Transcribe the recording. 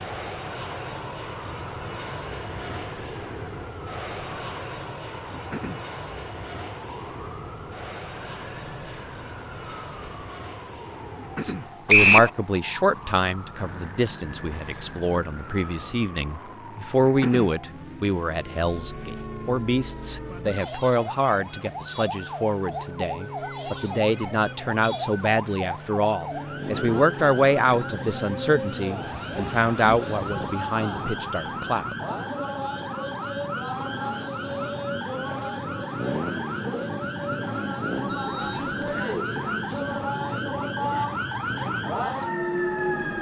A remarkably short time to cover the distance we had explored on the previous evening. Before we knew it, we were at Hell's Gate. Poor beasts, they have toiled hard to get the sledges forward today, but the day did not turn out so badly after all. As we worked our way out of this uncertainty and found out what was behind the pitch-dark clouds,